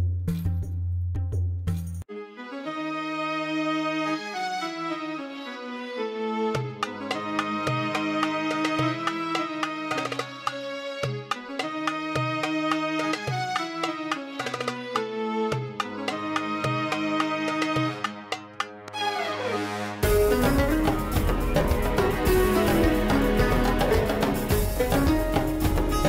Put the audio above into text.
(no speech)